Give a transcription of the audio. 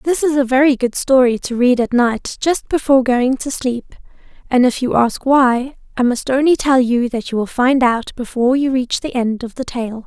This is a very good story to read at night just before going to sleep. And if you ask why, I must only tell you that you will find out before you reach the end of the tale.